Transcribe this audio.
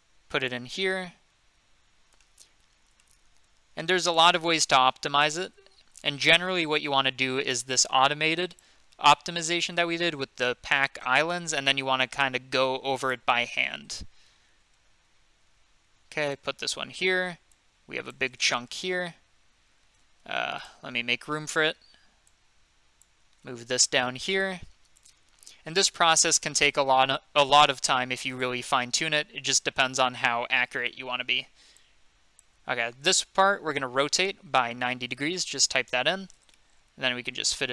put it in here. And there's a lot of ways to optimize it. And generally what you want to do is this automated optimization that we did with the pack islands, and then you want to kind of go over it by hand. Okay, put this one here. We have a big chunk here. Let me make room for it. Move this down here. And this process can take a lot of time if you really fine-tune it. It just depends on how accurate you want to be. Okay, this part we're going to rotate by 90 degrees. Just type that in. And then we can just fit it